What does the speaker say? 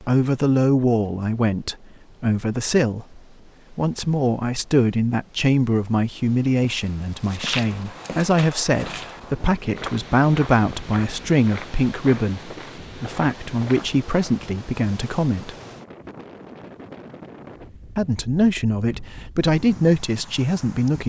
Over the low wall I went, over the sill. Once more I stood in that chamber of my humiliation and my shame. As I have said, the packet was bound about by a string of pink ribbon, a fact on which he presently began to comment. "Hadn't a notion of it, but I did notice she hasn't been looking